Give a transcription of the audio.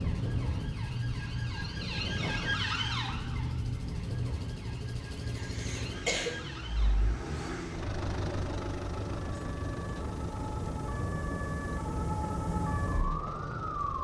(no speech)